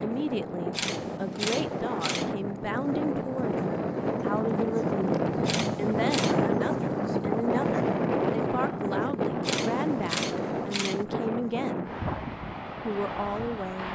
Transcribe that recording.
Immediately a great dog came bounding toward her out of the ravine, and then another and another. They barked loudly, ran back, and then came again. We were all away.